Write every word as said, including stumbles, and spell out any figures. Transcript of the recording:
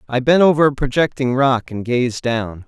I bent over a projecting rock and gazed down.